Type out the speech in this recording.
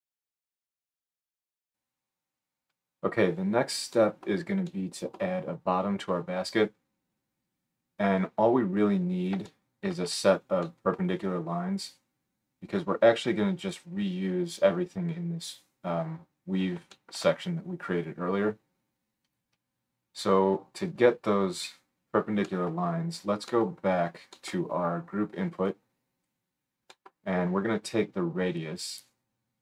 Okay, the next step is going to be to add a bottom to our basket. And all we really need is a set of perpendicular lines, because we're actually going to just reuse everything in this weave section that we created earlier. So to get those perpendicular lines, let's go back to our group input, and we're going to take the radius